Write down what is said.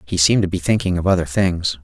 He seemed to be thinking of other things.